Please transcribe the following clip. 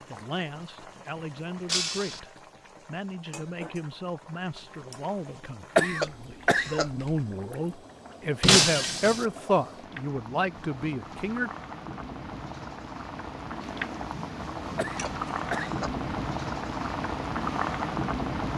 The last, Alexander the Great, managed to make himself master of all the countries of the then-known world. If you have ever thought you would like to be a king or